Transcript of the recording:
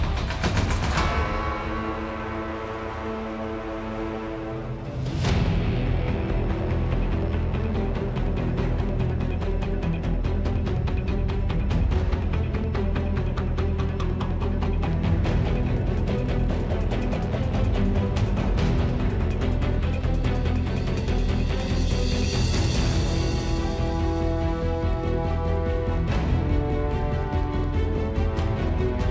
(no speech)